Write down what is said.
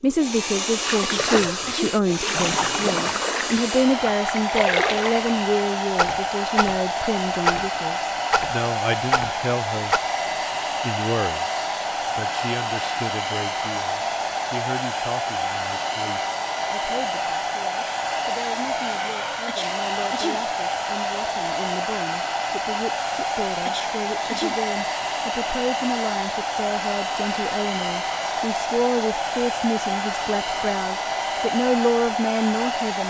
Mrs. Vickers was 42. She owned this ring, and had been a garrison belle for 11 weary years before she married prim Johnny Vickers. No, I didn't tell her in words, but she understood a great deal. She heard you talking in her sleep. I told them, yes, but there is nothing of Lord Curzon, my Lord Bellatrix, and Wotton in the bond, but the rich stepdaughter, Sir Richard Devine, had proposed an alliance with fair-haired gentle Elinor, who swore with fierce knitting his black brows that no law of man nor heaven